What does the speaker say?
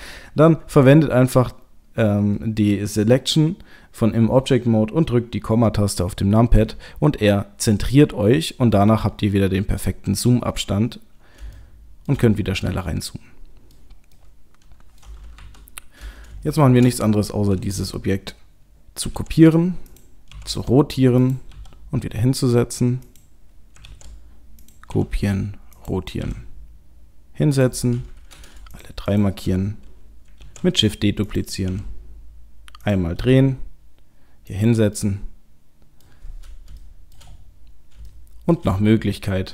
Dann verwendet einfach die Selection von im Object Mode und drückt die Komma-Taste auf dem Numpad und er zentriert euch und danach habt ihr wieder den perfekten Zoom-Abstand und könnt wieder schneller reinzoomen. Jetzt machen wir nichts anderes, außer dieses Objekt zu kopieren, zu rotieren und wieder hinzusetzen. Kopieren, rotieren, hinsetzen, alle 3 markieren, mit Shift deduplizieren, einmal drehen, hier hinsetzen und nach Möglichkeit